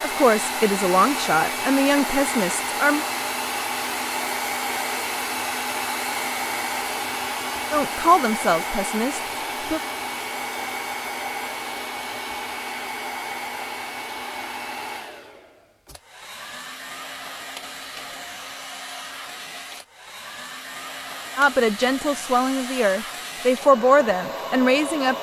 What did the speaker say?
Of course, it is a long shot, and the young pessimists are... don't call themselves pessimists, but... but a gentle swelling of the earth, they forbore them, and raising up